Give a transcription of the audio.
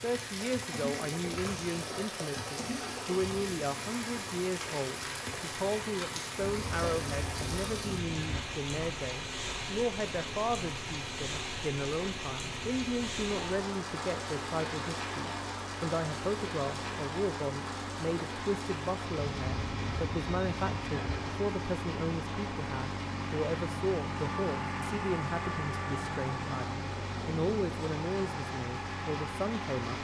30 years ago, I knew Indians intimately, who were nearly 100 years old, who told me that the stone arrowheads had never been used in their day, nor had their fathers used them in their own time. Indians do not readily forget their tribal history, and I have photographed a war bond made of twisted buffalo hair that was manufactured before the present owners people had, or ever saw before, to see the inhabitants of this strange island. And always when a noise was made, or the sun came up,